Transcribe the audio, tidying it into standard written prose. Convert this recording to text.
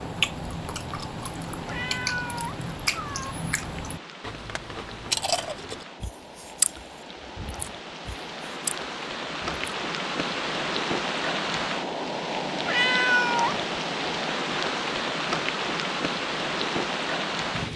(no speech)